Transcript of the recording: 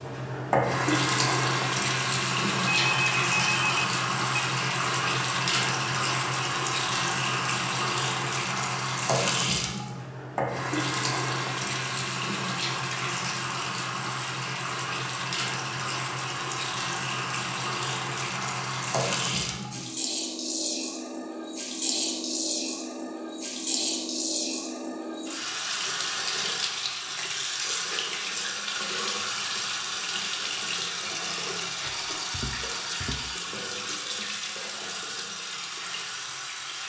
(no speech)